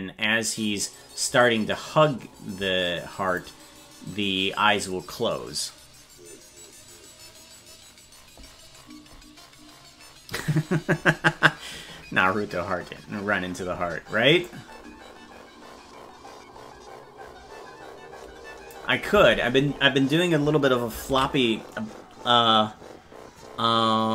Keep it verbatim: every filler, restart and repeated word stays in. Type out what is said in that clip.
And as he's starting to hug the heart, the eyes will close. Naruto heart and run into the heart, right? I could. I've been I've been doing a little bit of a floppy uh uh